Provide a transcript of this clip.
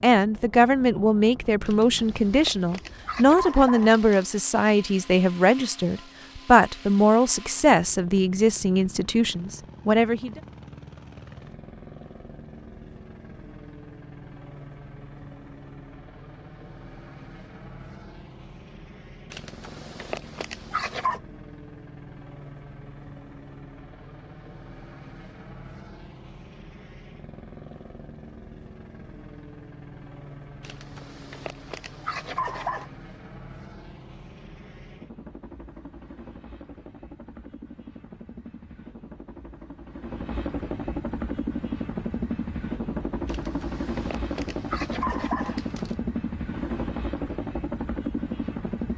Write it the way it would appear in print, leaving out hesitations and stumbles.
and the government will make their promotion conditional not upon the number of societies they have registered, but the moral success of the existing institutions. Whatever he does.